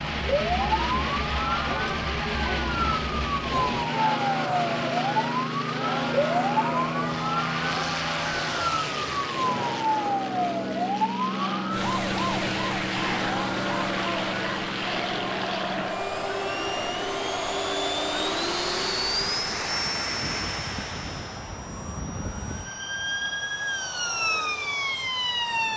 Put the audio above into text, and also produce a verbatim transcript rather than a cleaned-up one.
(no speech)